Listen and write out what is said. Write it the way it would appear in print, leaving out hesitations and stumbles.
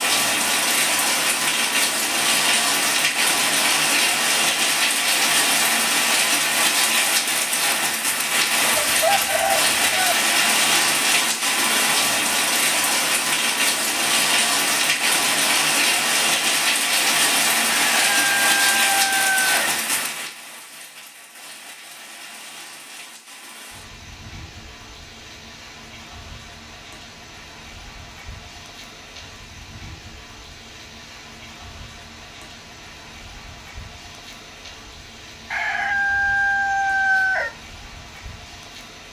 (no speech)